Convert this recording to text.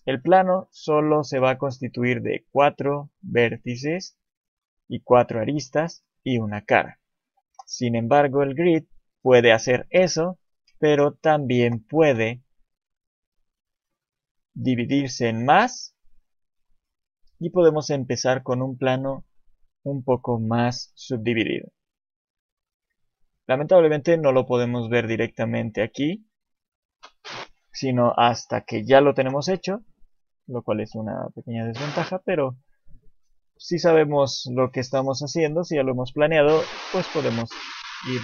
El plano solo se va a constituir de 4 vértices y 4 aristas y una cara. Sin embargo, el grid puede hacer eso, pero también puede dividirse en más y podemos empezar con un plano un poco más subdividido. Lamentablemente no lo podemos ver directamente aquí, sino hasta que ya lo tenemos hecho, lo cual es una pequeña desventaja, pero si sabemos lo que estamos haciendo, si ya lo hemos planeado, pues podemos ir